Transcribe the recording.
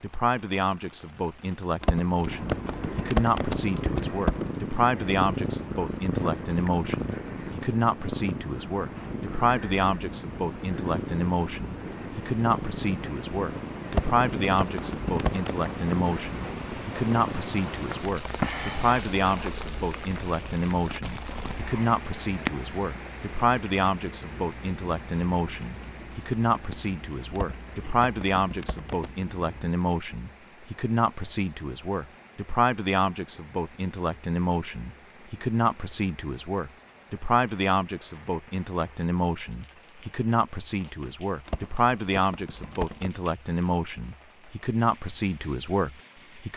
Deprived of the objects of both intellect and emotion, he could not proceed to his work. Deprived of the objects of both intellect and emotion, he could not proceed to his work. Deprived of the objects of both intellect and emotion, he could not proceed to his work. Deprived of the objects of both intellect and emotion, he could not proceed to his work. Deprived of the objects of both intellect and emotion, he could not proceed to his work. Deprived of the objects of both intellect and emotion, he could not proceed to his work. Deprived of the objects of both intellect and emotion, he could not proceed to his work. Deprived of the objects of both intellect and emotion, he could not proceed to his work. Deprived of the objects of both intellect and emotion, he could not proceed to his work. Deprived of the objects of both intellect and emotion, he could not proceed to his work.